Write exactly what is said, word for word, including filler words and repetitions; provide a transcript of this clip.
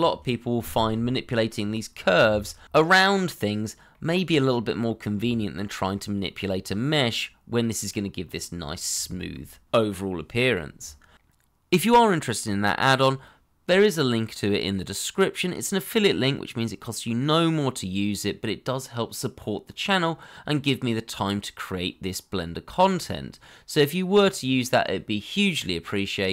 A lot of people will find manipulating these curves around things may be a little bit more convenient than trying to manipulate a mesh when this is going to give this nice smooth overall appearance. If you are interested in that add-on, there is a link to it in the description. It's an affiliate link, which means it costs you no more to use it, but it does help support the channel and give me the time to create this Blender content. So if you were to use that, it'd be hugely appreciated.